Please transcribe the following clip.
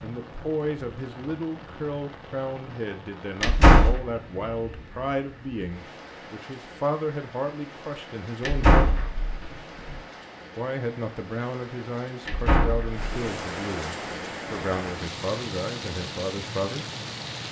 and the poise of his little curl-crowned head did there not all that wild pride of being which his father had hardly crushed in his own heart? Why had not the brown of his eyes crushed out and filled the blue? For brown were his father's eyes and his father's father's.